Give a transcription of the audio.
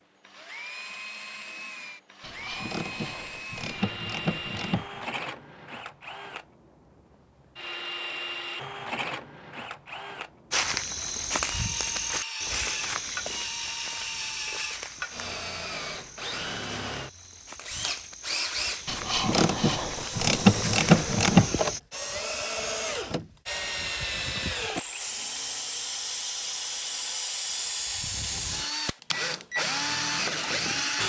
(no speech)